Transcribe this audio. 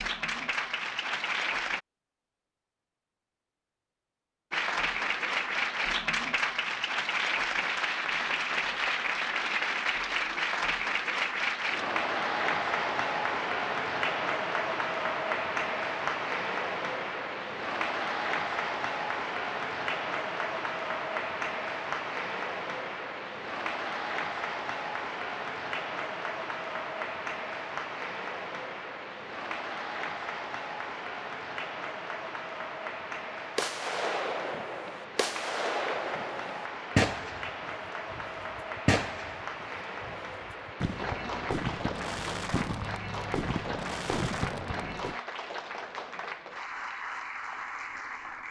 (no speech)